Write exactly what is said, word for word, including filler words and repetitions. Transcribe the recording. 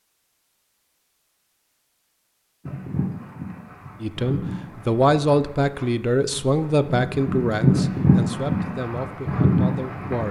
Eaton, the wise old pack leader, swung the pack into ranks and swept them off to hunt other quarry.